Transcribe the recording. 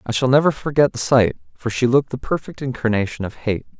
I shall never forget the sight, for she looked the perfect incarnation of hate.